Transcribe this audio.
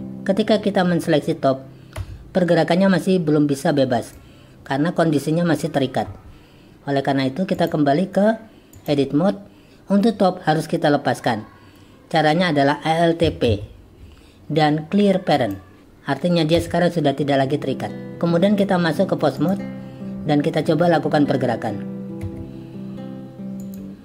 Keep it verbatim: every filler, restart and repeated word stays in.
Ketika kita menseleksi top, pergerakannya masih belum bisa bebas karena kondisinya masih terikat. Oleh karena itu kita kembali ke edit mode. Untuk top harus kita lepaskan. Caranya adalah alt P dan clear parent. Artinya dia sekarang sudah tidak lagi terikat. Kemudian kita masuk ke pose mode dan kita coba lakukan pergerakan.